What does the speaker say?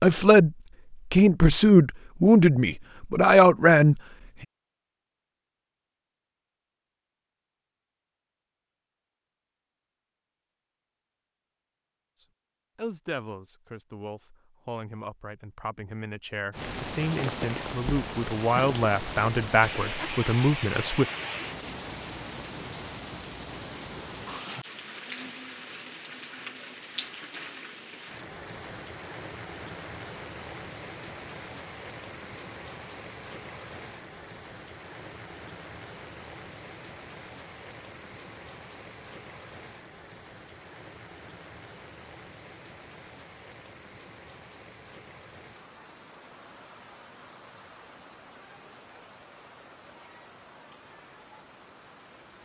I fled. Cain pursued, wounded me, but I outran. "Those devils," cursed the wolf, hauling him upright and propping him in a chair. The same instant, Maluk, with a wild laugh, bounded backward, with a movement as swift.